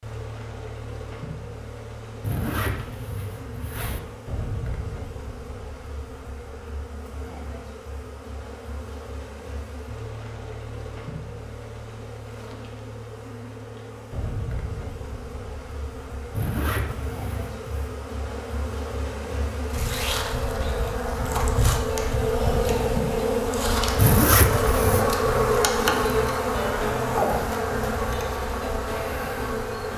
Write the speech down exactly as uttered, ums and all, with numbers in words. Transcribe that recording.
(no speech)